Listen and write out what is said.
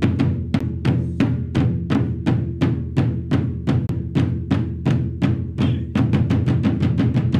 (no speech)